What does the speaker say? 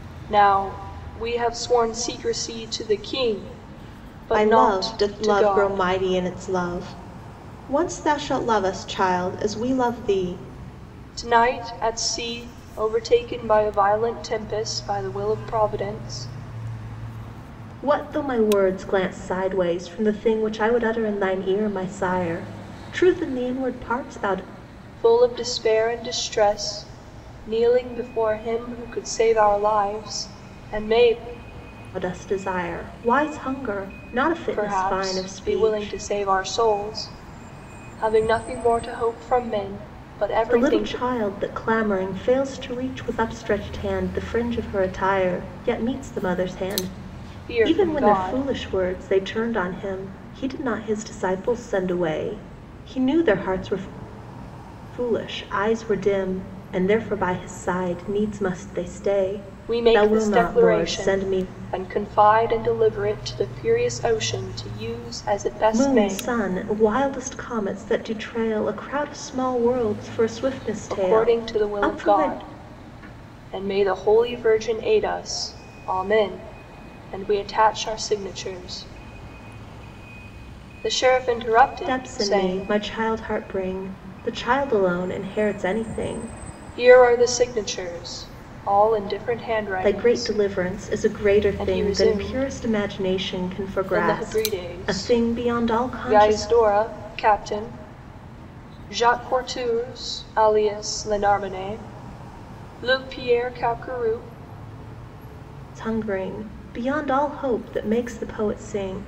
Now, we have sworn secrecy to the king, but not to God. Doth love grow mighty in its love. Once thou shalt love us, child, as we love thee. Tonight, at sea, overtaken by a violent tempest by the will of Providence. What though my words glance sideways from the thing which I would utter in thine ear, my sire? Truth in the inward parts thou... Full of despair and distress, kneeling before him who could save our lives, and maybe thou dost desire wise hunger, not a fitness fine of speech, be willing to save our souls, having nothing more to hope from men, but everything. The little child that clamoring fails to reach with upstretched hand the fringe of her attire, yet meets the mother's hand. Fear even when God. Their foolish words they turned on him, he did not his disciples send away. He knew their hearts were foolish, eyes were dim, and therefore by his side needs must they stay. We make this declaration, Lord, send me, and confide and deliver it to the furious ocean to use as it best may. Moon, sun, and wildest comets that do trail a crowd of small worlds for a swiftness tale, according to the will of God. And may the Holy Virgin aid us. Amen. And we attach our signatures. The sheriff interrupted, saying, my child heart bring. The child alone inherits anything. Here are the signatures, all in different handwritings. Thy great deliverance is a greater thing than purest imagination can grasp. A thing beyond all consciousness. Dora, Captain. Jacques Courtours, alias Lenormand. Luc Pierre Capcaroux. Hungering, beyond all hope that makes the poet sing.